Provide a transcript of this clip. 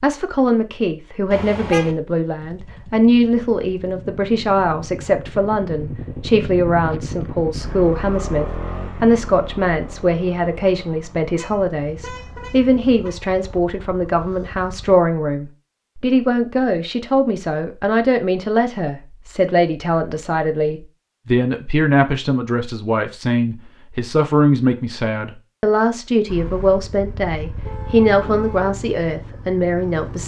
As for Colin McKeith, who had never been in the Blue Land, and knew little even of the British Isles except for London, chiefly around St Paul's School, Hammersmith, and the Scotch manse where he had occasionally spent his holidays, even he was transported from the Government House drawing-room. "Biddy won't go, she told me so, and I don't mean to let her," said Lady Tallant decidedly. Then Peter Napisham addressed his wife, saying, "His sufferings make me sad." The last duty of a well-spent day, he knelt on the grassy earth, and Mary knelt beside him.